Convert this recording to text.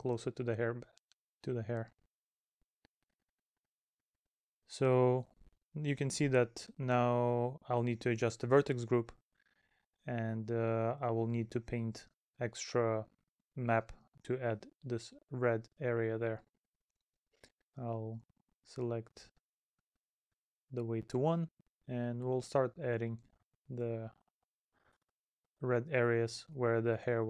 closer to the hair. So you can see that now I'll need to adjust the vertex group, and I will need to paint extra map to add this red area there. I'll select the weight to 1, and we'll start adding the red areas where the hair